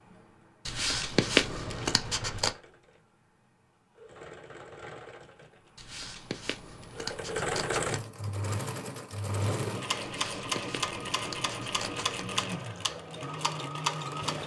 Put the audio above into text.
(no speech)